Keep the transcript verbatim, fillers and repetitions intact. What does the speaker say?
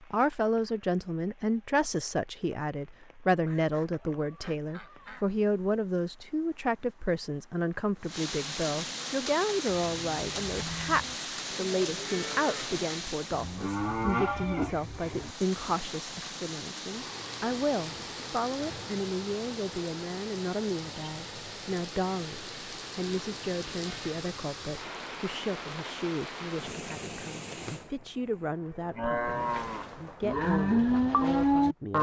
Our fellows are gentlemen, and dress as such," he added, rather nettled at the word tailor, for he owed one of those two attractive persons an uncomfortably big bill. "Your gowns are all right, and those hats the latest thing out," began poor Adolphus, convicting himself by the incautious explanation. "I will. Follow it, and in a year you'll be a man and not a meal bag. Now, darling," and Missus Joe turned to the other culprit, who shook in his shoes and wished he hadn't come, "I bid you to run without popping, and get home with that glorified meal."